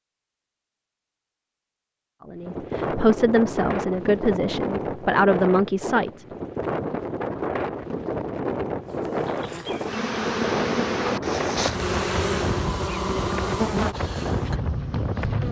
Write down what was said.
Colony posted themselves in a good position, but out of the monkey's sight.